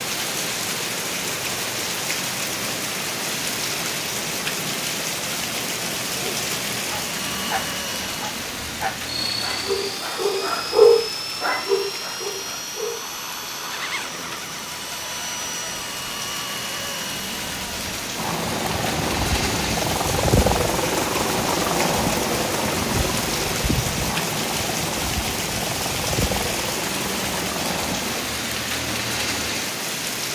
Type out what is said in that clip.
(no speech)